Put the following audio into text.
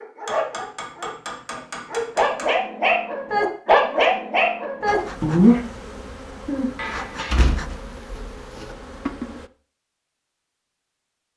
(no speech)